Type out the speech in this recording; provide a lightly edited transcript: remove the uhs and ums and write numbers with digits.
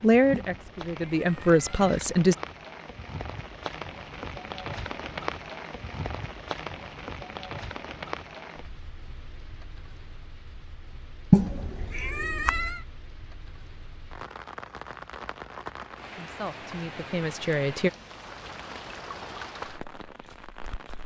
Laird excavated the Emperor's palace and himself to meet the famous charioteer.